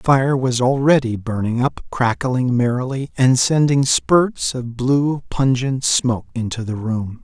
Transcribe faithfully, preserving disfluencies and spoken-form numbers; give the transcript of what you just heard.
Fire was already burning up, crackling merrily, and sending spurts of blue, pungent smoke into the room.